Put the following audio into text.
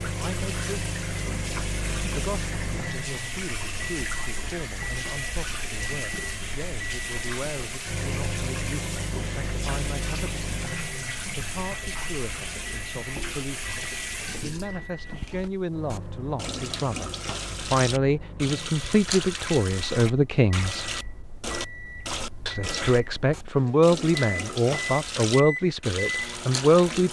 I make this the gospel is your beautiful truth is formal and unprofitable work. Yea, it will beware of it will not make use of it, sanctifying my capital. The heart is purified in sovereign solution. He manifested genuine love to Lot, his brother. Finally, he was completely victorious over the kings. That's to expect from worldly men, or but a worldly spirit and worldly